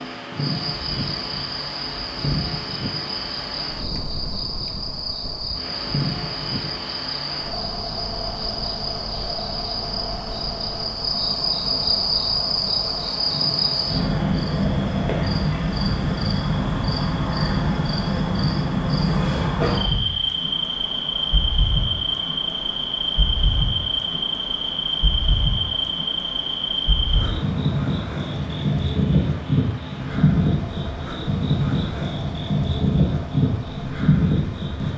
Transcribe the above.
(no speech)